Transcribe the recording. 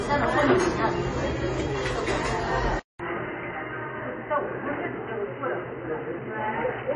(no speech)